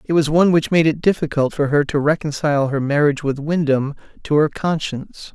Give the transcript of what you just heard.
It was one which made it difficult for her to reconcile her marriage with Wyndham to her conscience.